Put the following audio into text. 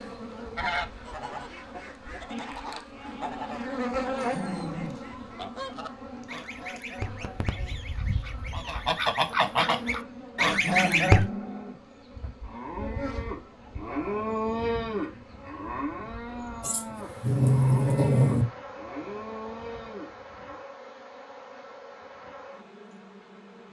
(no speech)